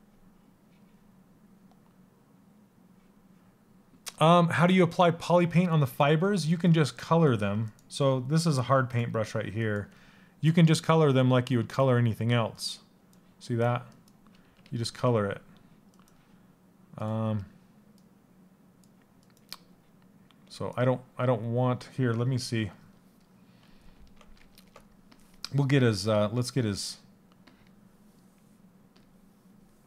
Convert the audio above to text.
How do you apply poly paint on the fibers? You can just color them. So this is a hard paintbrush right here. You can just color them like you would color anything else. See that? You just color it. So I don't want here. Let me see. We'll get his. Let's get his.